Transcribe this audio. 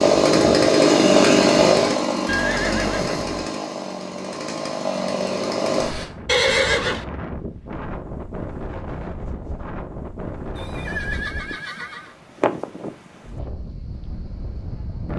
(no speech)